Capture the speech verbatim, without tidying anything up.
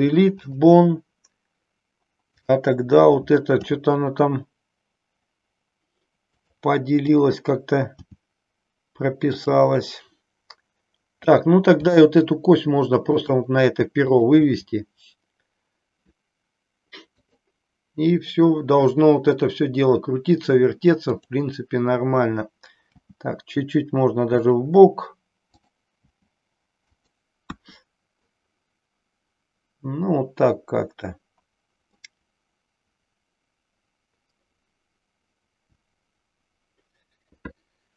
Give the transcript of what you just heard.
Delete бон. А тогда вот это, что-то оно там поделилось, как-то прописалось. Так, ну тогда и вот эту кость можно просто вот на это перо вывести. И все, должно вот это все дело крутиться, вертеться, в принципе, нормально. Так, чуть-чуть можно даже в бок. Ну, вот так как-то.